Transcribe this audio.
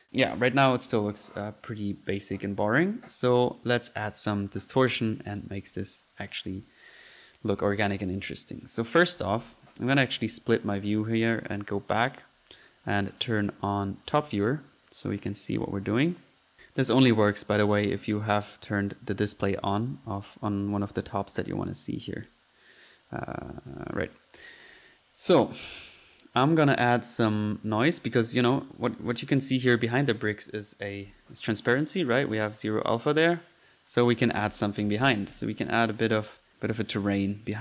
Yeah, right now it still looks pretty basic and boring. So let's add some distortion and make this actually look organic and interesting. So first off, I'm gonna actually split my view here and go back and turn on top viewer so we can see what we're doing. This only works, by the way, if you have turned the display on one of the tops that you want to see here. Right. So I'm gonna add some noise because, you know, what you can see here behind the bricks is transparency, right? We have 0 alpha there, so we can add something behind. So we can add a bit of a terrain behind.